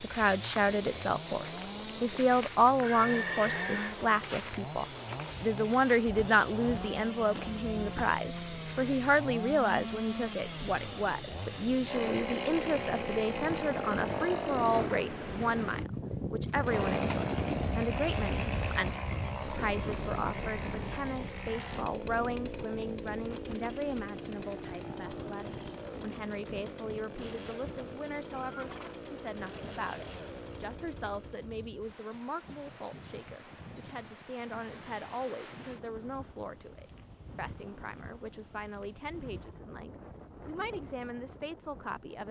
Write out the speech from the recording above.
The crowd shouted itself hoarse. The field all along the course was black with people. It is a wonder he did not lose the envelope containing the prize, for he hardly realized when he took it what it was. But usually the interest of the day centered on a free-for-all race of 1 mile, which everyone enjoyed, and a great many people entered. Prizes were offered for tennis, baseball, rowing, swimming, running, and every imaginable type of athletics. When Henry faithfully repeated the list of winners, however, he said nothing about it. Jess herself said maybe it was the remarkable salt shaker, which had to stand on its head always because there was no floor to it. Resting primer, which was finally 10 pages in length, we might examine this faithful copy of